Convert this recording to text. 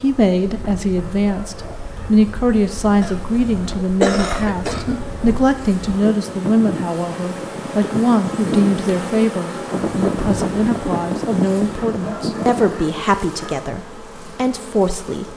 He made, as he advanced, many courteous signs of greeting to the men who passed, neglecting to notice the women, however, like one who deemed their favor in the present enterprise of no importance. Never be happy together. And fourthly,